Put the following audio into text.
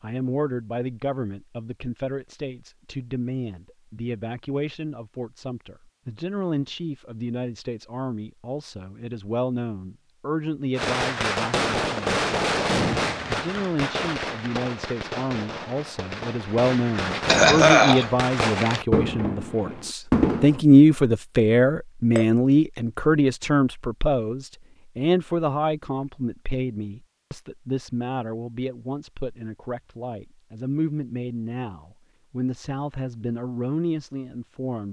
I am ordered by the government of the Confederate States to demand the evacuation of Fort Sumter. The General-in-Chief of the United States Army also, it is well known, urgently advised the evacuation of the General-in-Chief of the United States Army also, it is well known, urgently advised the evacuation of the forts. Thanking you for the fair, manly, and courteous terms proposed, and for the high compliment paid me, that this matter will be at once put in a correct light as a movement made now, when the South has been erroneously informed